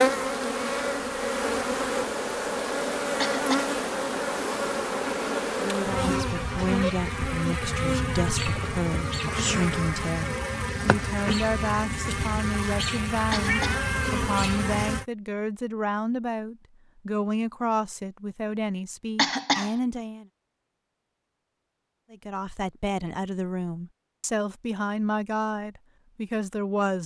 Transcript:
He's been pouring out the mixture's desperate purge of shrinking terror. We turned our backs upon the wretched valley, upon the bank that girds it round about, going across it without any speed. Anne and Diana. They got off that bed and out of the room, self behind my guide, because there was